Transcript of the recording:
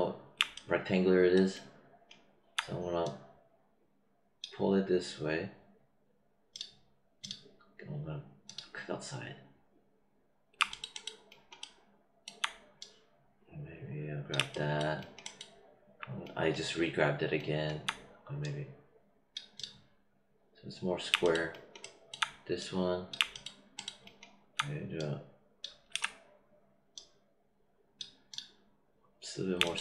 rectangular it is. So I'm gonna pull it this way. I'm gonna click outside. Maybe I'll grab that. I just re-grabbed it again. Or maybe so it's more square. This one. Maybe do a little bit more